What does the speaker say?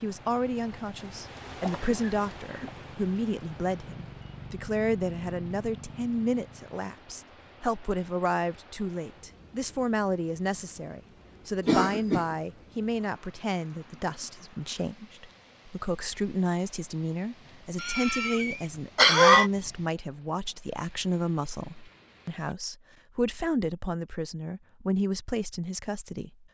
He was already unconscious, and the prison doctor, who immediately bled him, declared that had another 10 minutes elapsed, help would have arrived too late. This formality is necessary, so that by and by he may not pretend that the dust has been changed. Lecoq scrutinized his demeanor as attentively as an anatomist might have watched the action of a muscle. House, who had found it upon the prisoner when he was placed in his custody.